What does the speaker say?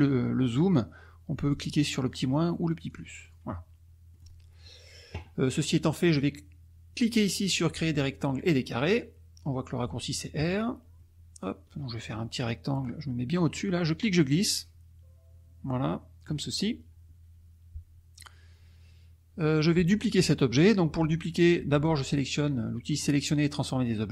le zoom, on peut cliquer sur le petit moins ou le petit plus. Voilà. Ceci étant fait, je vais cliquer ici sur créer des rectangles et des carrés. On voit que le raccourci c'est R. Hop, donc je vais faire un petit rectangle, je me mets bien au-dessus, là, je clique, je glisse. Voilà, comme ceci. Je vais dupliquer cet objet, donc pour le dupliquer, d'abord je sélectionne l'outil sélectionner et transformer des objets.